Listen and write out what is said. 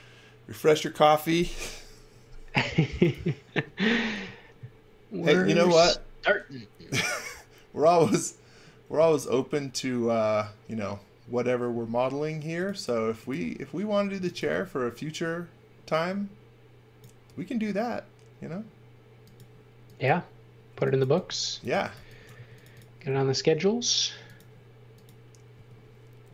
refresh your coffee. Hey, you know what? We're always open to you know, whatever we're modeling here. So if we want to do the chair for a future time, we can do that, you know? Yeah. Put it in the books. Yeah. Get it on the schedules.